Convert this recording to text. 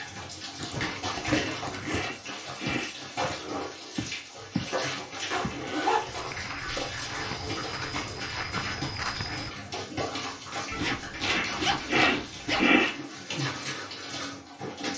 (no speech)